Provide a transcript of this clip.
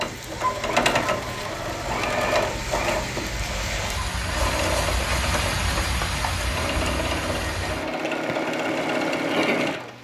(no speech)